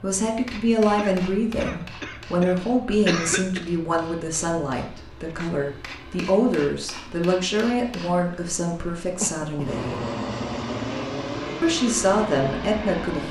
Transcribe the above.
was happy to be alive and breathing, when her whole being seemed to be one with the sunlight, the color, the odors, the luxuriant warmth of some perfect Saturn day. Whenever she saw them, Edna could